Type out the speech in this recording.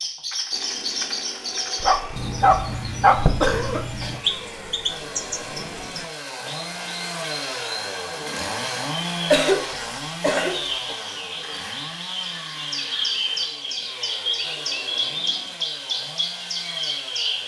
(no speech)